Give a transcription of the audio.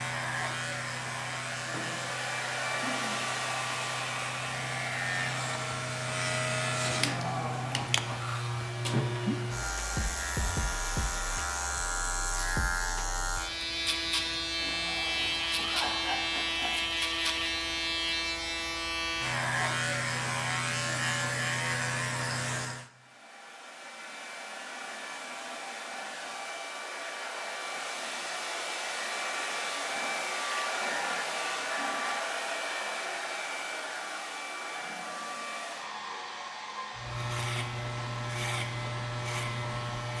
(no speech)